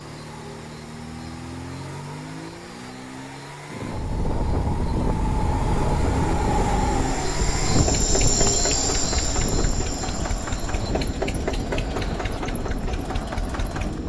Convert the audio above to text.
(no speech)